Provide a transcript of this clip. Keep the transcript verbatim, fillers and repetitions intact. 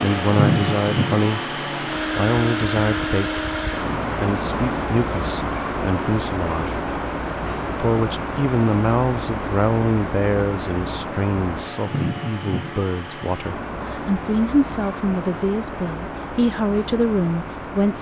And when I desired honey, I only desired bait, and sweet mucus, and mucilage, for which even the mouths of growling bears and strange sulky evil birds water." And freeing himself from the vizier's blow, he hurried to the room whence